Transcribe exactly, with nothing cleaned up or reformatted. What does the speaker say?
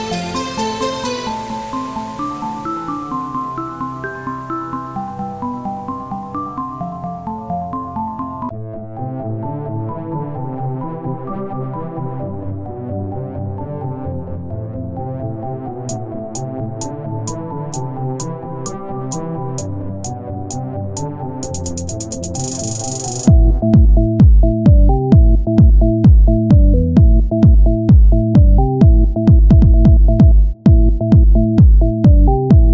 (no speech)